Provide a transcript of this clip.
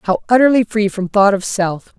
how utterly free from thought of self.